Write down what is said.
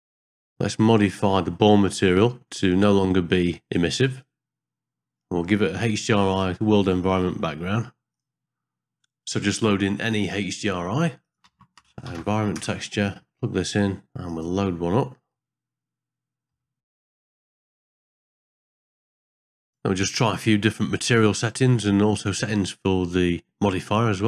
Let's modify the bore material to no longer be emissive. We'll give it a HDRI world environment background. So just load in any HDRI, environment texture, plug this in, and we'll load one up. And we'll just try a few different material settings and also settings for the modifier as well.